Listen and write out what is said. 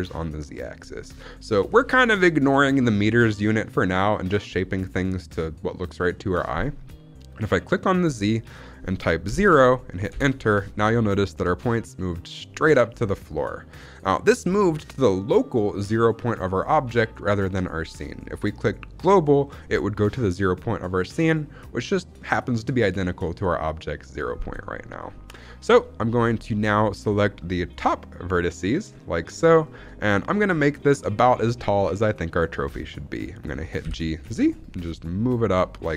on the z-axis. So we're kind of ignoring the meters unit for now and just shaping things to what looks right to our eye. And if I click on the Z and type 0 and hit enter, now you'll notice that our points moved straight up to the floor. Now this moved to the local 0 point of our object rather than our scene. If we clicked global, it would go to the 0 point of our scene, which just happens to be identical to our object's 0 point right now. So I'm going to now select the top vertices like so, and I'm going to make this about as tall as I think our trophy should be. I'm going to hit GZ and just move it up like